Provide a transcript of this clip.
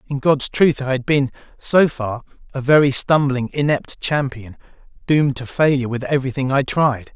In God's truth, I had been, so far, a very stumbling, inept champion, doomed to failure with everything I tried.